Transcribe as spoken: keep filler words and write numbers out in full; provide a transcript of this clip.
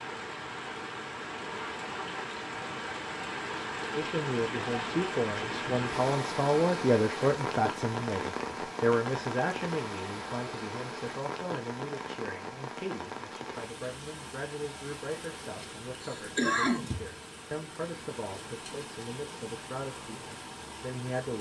Here we had two forms, one tall and stalwart, the other short and fat and middle. There were Missus Ash and me, inclined to be homesick also, and in need of cheering, and Katie, as she tried to brighten them, gradually grew bright herself, and recovered from great cheer. Him, hardest of all, took place in the midst of a crowd of people. Then he had to